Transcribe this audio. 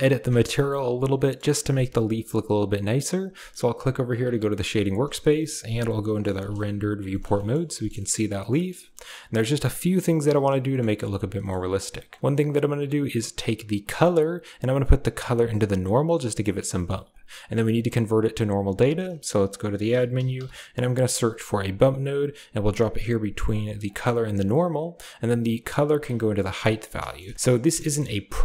edit the material a little bit just to make the leaf look a little bit nicer. So I'll click over here to go to the shading workspace, and I'll go into the rendered viewport mode so we can see that leaf. And there's just a few things that I want to do to make it look a bit more realistic. One thing that I'm going to do is take the color, and I'm going to put the color into the normal just to give it some bump. And then we need to convert it to normal data. So let's go to the add menu, and I'm going to search for a bump node, and we'll drop it here between the color and the normal. And then the color can go into the height value. So this isn't a